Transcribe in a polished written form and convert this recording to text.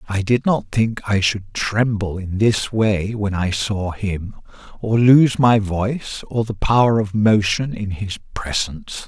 I did not think I should tremble in this way when I saw him, or lose my voice or the power of motion in his presence.